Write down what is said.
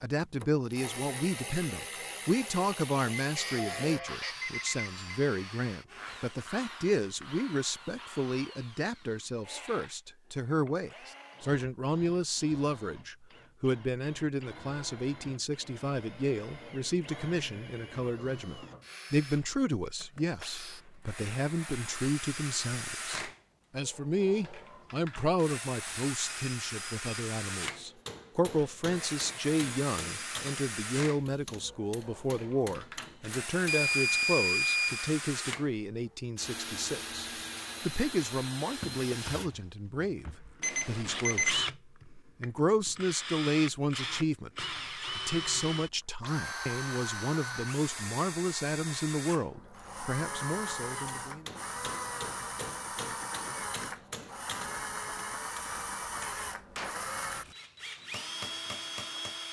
Adaptability is what we depend on. We talk of our mastery of nature, which sounds very grand, but the fact is we respectfully adapt ourselves first to her ways. Sergeant Romulus C. Loveridge, who had been entered in the class of 1865 at Yale, received a commission in a colored regiment. They've been true to us, yes, but they haven't been true to themselves. As for me, I'm proud of my close kinship with other animals. Corporal Francis J. Young entered the Yale Medical School before the war and returned after its close to take his degree in 1866. The pig is remarkably intelligent and brave, but he's gross. And grossness delays one's achievement. It takes so much time. Brain was one of the most marvelous atoms in the world, perhaps more so than the brain.